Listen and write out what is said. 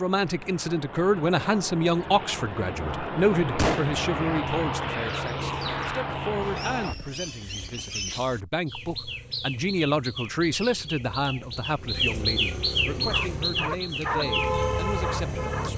romantic incident occurred when a handsome young Oxford graduate, noted for his chivalry towards the fair sex, stepped forward and, presenting his visiting card, bank book and genealogical tree, solicited the hand of the hapless young lady, requesting her to name the day, and was accepted on the spot.